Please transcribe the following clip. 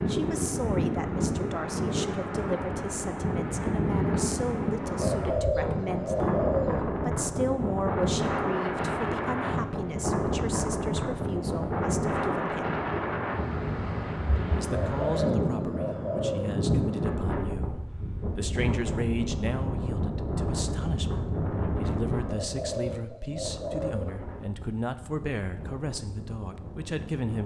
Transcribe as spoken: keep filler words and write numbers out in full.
She was sorry that Mister Darcy should have delivered his sentiments in a manner so little suited to recommend them, but still more was she grieved for the unhappiness which her sister's refusal must have given him. As the cause of the robbery which he has committed upon you, the stranger's rage now yielded to astonishment. He delivered the six-livre piece to the owner, and could not forbear caressing the dog, which had given him